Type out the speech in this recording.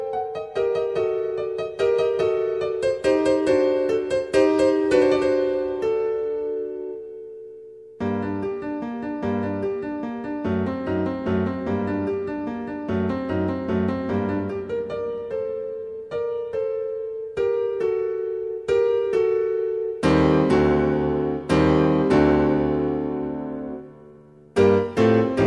(no speech)